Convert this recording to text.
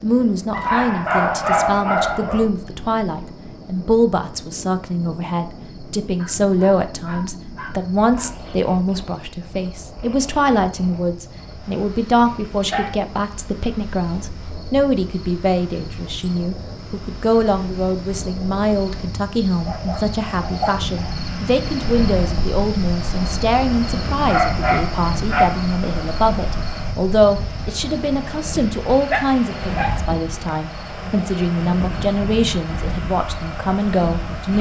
The moon was not high enough yet to dispel much of the gloom of the twilight, and bull-bats were circling overhead, dipping so low at times that once they almost brushed her face. It was twilight in the woods, and it would be dark before she could get back to the picnic grounds. Nobody could be very dangerous, she knew, who could go along the road whistling "My Old Kentucky Home" in such a happy fashion. The vacant windows of the old mill seemed staring in surprise at the gay party gathering on the hill above it, although it should have been accustomed to all kinds of picnics by this time, considering the number of generations it had watched them come and go after